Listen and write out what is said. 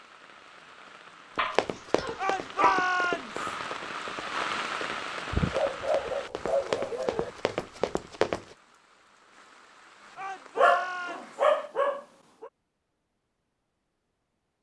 (no speech)